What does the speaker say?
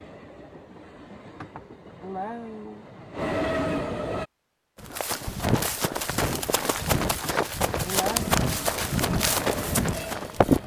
Hello.